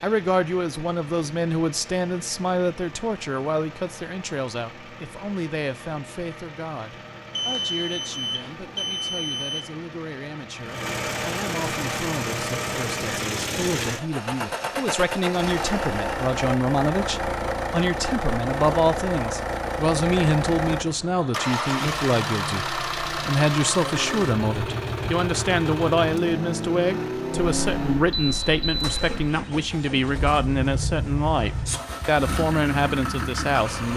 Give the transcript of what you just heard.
I regard you as one of those men who would stand and smile at their torturer while he cuts their entrails out. If only they have found faith or God. I jeered at you then, but let me tell you that as a literary amateur, I am often thrown under such circumstances, full of the heat of youth. I was reckoning on your temperament, Rajon Romanovich. On your temperament above all things. Razumihin told me just now that you think Nikolai guilty, and had yourself assured him of it. You understand to what I allude, Mr. Wegg? To a certain written statement respecting not wishing to be regarded in a certain light. That of former inhabitants of this house, and